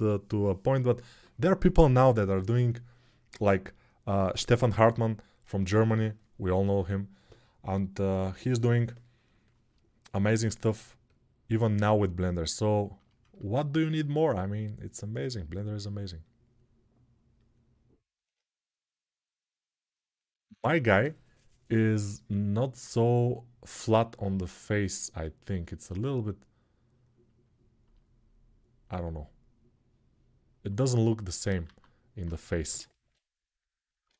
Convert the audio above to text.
to a point, but there are people now that are doing, like Stefan Hartmann from Germany, we all know him, and he's doing amazing stuff even now with Blender. So what do you need more? I mean, it's amazing. Blender is amazing. My guy is not so flat on the face, I think. It's a little bit, I don't know. It doesn't look the same in the face.